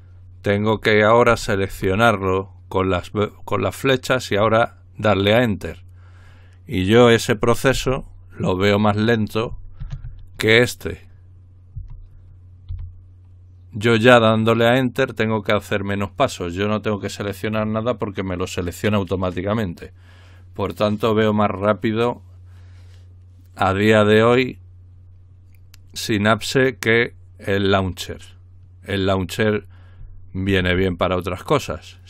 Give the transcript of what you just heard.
Tengo que ahora seleccionarlo con las flechas y ahora darle a Enter. Y yo ese proceso lo veo más lento que este. Yo ya dándole a Enter tengo que hacer menos pasos. Yo no tengo que seleccionar nada porque me lo selecciona automáticamente. Por tanto, veo más rápido a día de hoy Synapse que el Launcher. El Launcher viene bien para otras cosas.